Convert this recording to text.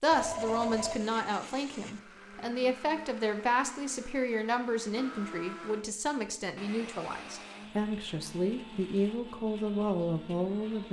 Thus, the Romans could not outflank him, and the effect of their vastly superior numbers in infantry would to some extent be neutralized. Anxiously, the eagle called the lull of all the